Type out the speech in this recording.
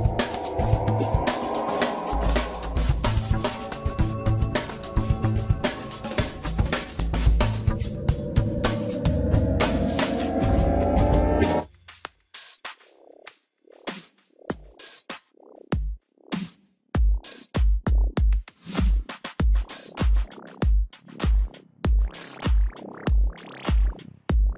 (no speech)